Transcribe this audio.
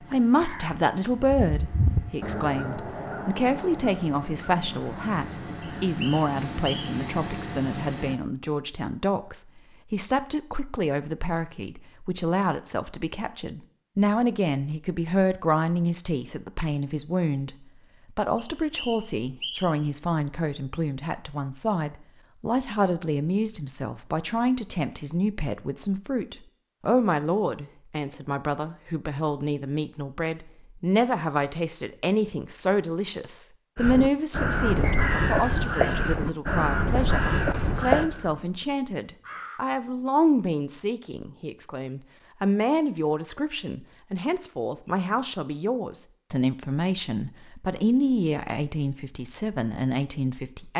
"I must have that little bird," he exclaimed, and carefully taking off his fashionable hat even more out of place in the tropics than it had been on the Georgetown docks he slapped it quickly over the parakeet, which allowed itself to be captured. Now and again he could be heard grinding his teeth at the pain of his wound; but Osterbridge Hawsey, throwing his fine coat and plumed hat to one side, light heartedly amused himself by trying to tempt his new pet with some fruit. "Oh, my lord," answered my brother, who beheld neither meat nor bread, "never have I tasted anything so delicious." The manoeuvre succeeded, for Osterbridge, with a little cry of pleasure, declared himself enchanted. "I have long been seeking," he exclaimed, "a man of your description, and henceforth my house shall be yours." An information, but in the year 1857 and 1858